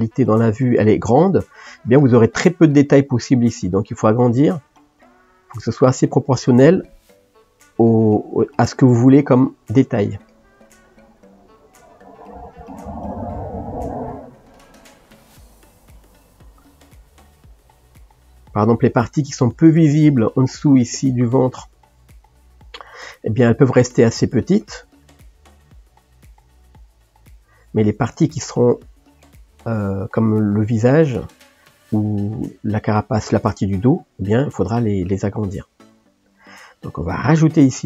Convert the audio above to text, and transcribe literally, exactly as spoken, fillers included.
dans la vue elle est grande, eh bien vous aurez très peu de détails possibles ici. Donc il faut agrandir, il faut que ce soit assez proportionnel au, au, à ce que vous voulez comme détail. Par exemple, les parties qui sont peu visibles en dessous ici du ventre, eh bien elles peuvent rester assez petites. Mais les parties qui seront euh, comme le visage ou la carapace, la partie du dos, eh bien il faudra les, les agrandir. Donc on va rajouter ici